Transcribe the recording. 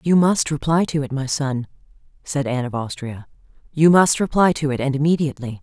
"You must reply to it, my son," said Anne of Austria. "You must reply to it, and immediately."